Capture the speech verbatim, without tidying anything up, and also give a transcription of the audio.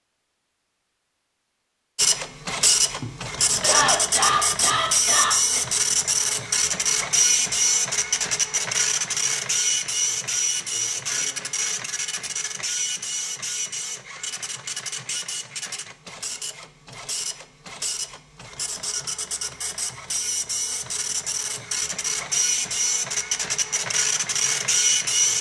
(no speech)